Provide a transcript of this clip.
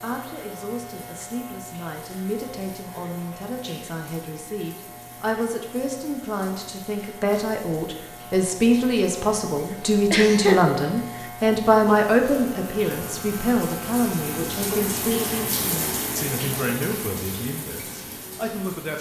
After exhausting a sleepless night and meditating on the intelligence I had received, I was at first inclined to think that I ought, as speedily as possible, to return to London, and by my open appearance repel the calumny which had been spread against me. It's anything very new for the leaflets. I can look at that